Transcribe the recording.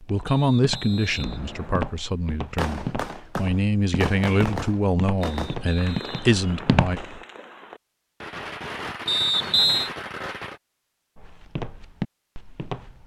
We'll come on this condition, Mr. Parker suddenly determined. My name is getting a little too well known, and it isn't my...